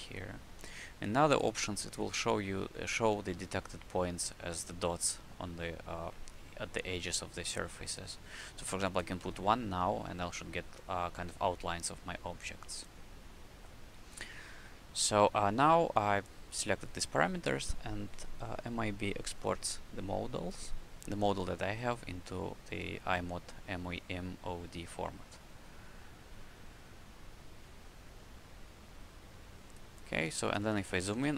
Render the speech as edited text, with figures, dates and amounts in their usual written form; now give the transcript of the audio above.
here. And now the options, it will show the detected points as the dots on the at the edges of the surfaces. So for example, I can put 1 now, and I should get kind of outlines of my objects. So now I selected these parameters, and MIB exports the model that I have into the iMod MOD format. Okay, so and then if I zoom in,